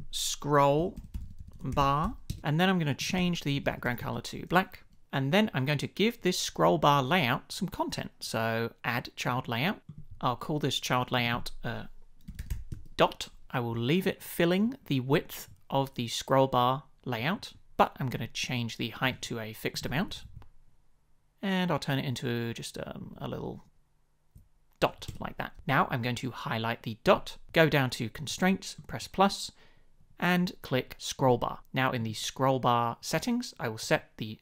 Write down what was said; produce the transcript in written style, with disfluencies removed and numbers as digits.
scroll bar, and then I'm going to change the background color to black. And then I'm going to give this scroll bar layout some content. So add child layout. I'll call this child layout dot. I will leave it filling the width of the scroll bar layout, but I'm going to change the height to a fixed amount. And I'll turn it into just a little dot like that. Now I'm going to highlight the dot, go down to constraints, press plus, and click scroll bar. Now in the scroll bar settings, I will set the